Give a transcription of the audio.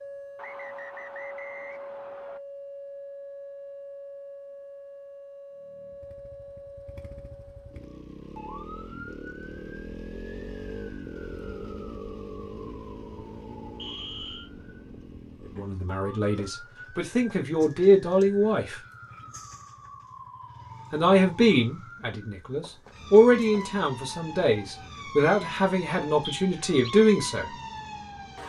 One of the married ladies. But think of your dear darling wife. And I have been, added Nicholas, already in town for some days, without having had an opportunity of doing so.